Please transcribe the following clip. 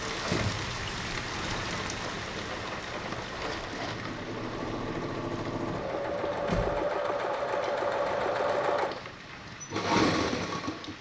(no speech)